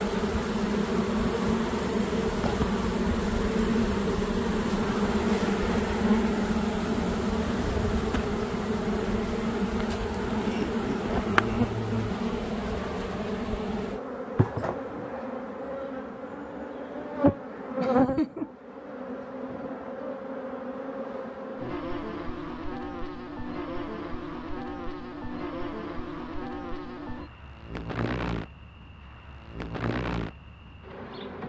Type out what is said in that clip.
(no speech)